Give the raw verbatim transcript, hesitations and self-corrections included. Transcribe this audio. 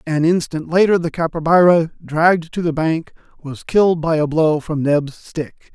An instant later, the capybara, dragged to the bank, was killed by a blow from Neb's stick.